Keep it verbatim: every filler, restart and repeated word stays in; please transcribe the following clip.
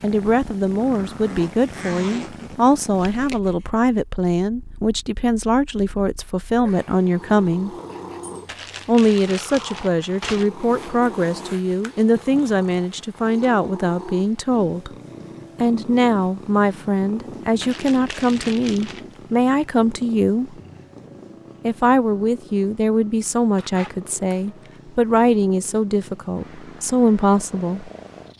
and a breath of the moors would be good for you. Also, I have a little private plan, which depends largely for its fulfillment on your coming. Only it is such a pleasure to report progress to you in the things I managed to find out without being told. And now, my friend, as you cannot come to me, may I come to you? If I were with you, there would be so much I could say, but writing is so difficult, so impossible.